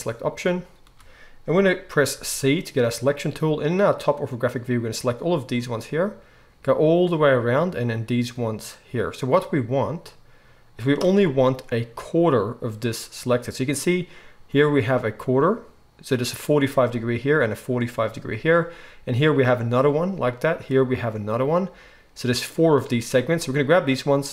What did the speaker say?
select option. And we're going to press C to get our selection tool. And in our top orthographic view, we're going to select all of these ones here, go all the way around, and then these ones here. So what we want is we only want a quarter of this selected. So you can see here we have a quarter. So there's a 45 degree here and a 45 degree here. And here we have another one like that. Here we have another one. So there's 4 of these segments. We're going to grab these ones,